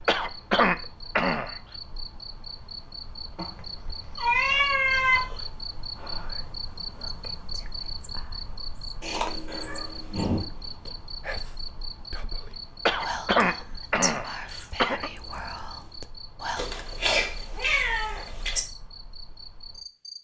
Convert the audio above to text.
(no speech)